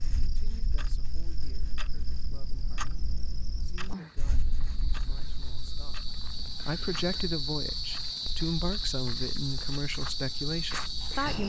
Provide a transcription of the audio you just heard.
He continued thus a whole year in perfect love and harmony. Seeing that God had increased my small stock, I projected a voyage, to embark some of it in commercial speculation.